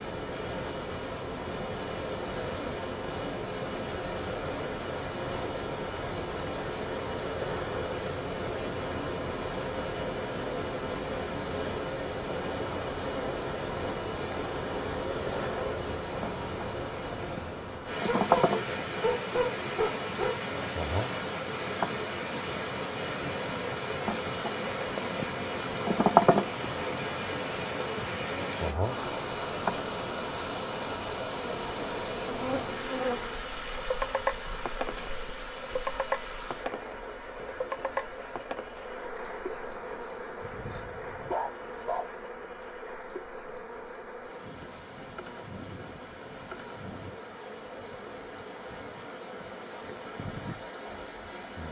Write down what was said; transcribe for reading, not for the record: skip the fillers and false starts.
(no speech)